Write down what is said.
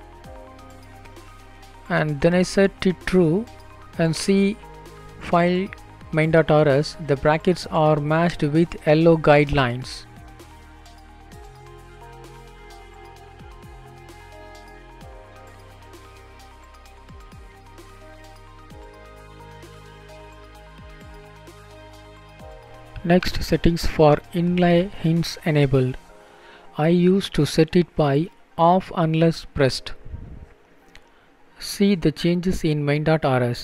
and then I set it true and see file main.rs, the brackets are matched with yellow guidelines. Next, settings for inlay hints enabled. I used to set it by off unless pressed. See the changes in main.rs.